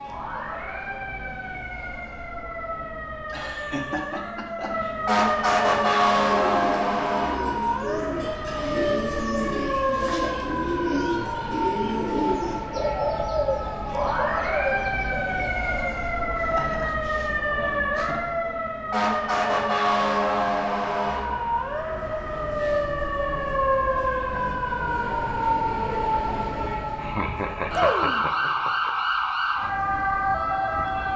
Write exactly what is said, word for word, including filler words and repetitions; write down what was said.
(no speech)